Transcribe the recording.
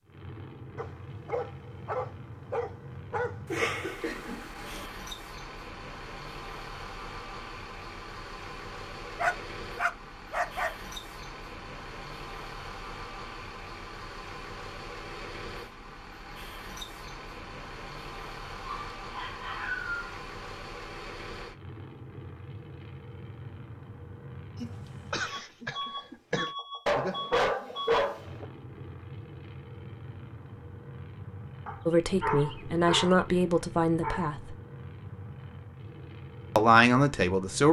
Overtake me, and I shall not be able to find the path. Lying on the table, the silver